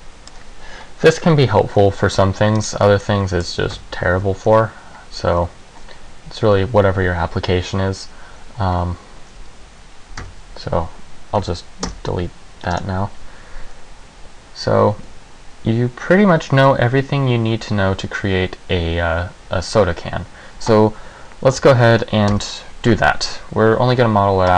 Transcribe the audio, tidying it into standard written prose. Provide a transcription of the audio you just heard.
This can be helpful for some things, other things it's just terrible for, so it's really whatever your application is. So I'll just delete that now. So you pretty much know everything you need to know to create a soda can. So let's go ahead and do that. We're only going to model it out